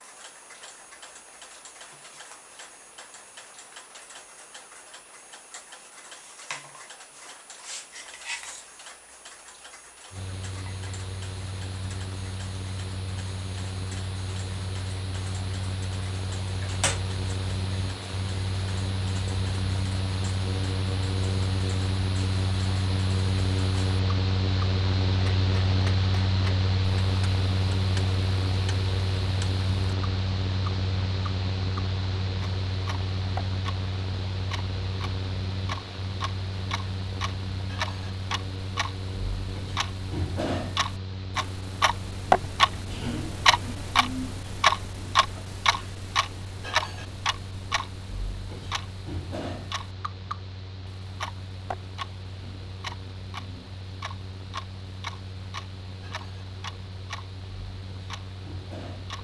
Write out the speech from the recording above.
(no speech)